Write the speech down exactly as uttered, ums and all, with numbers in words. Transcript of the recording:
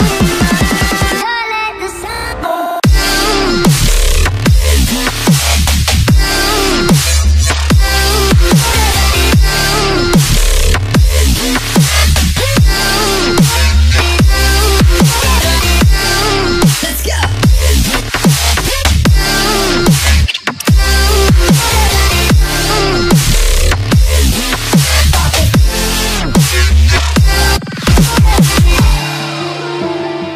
(no speech)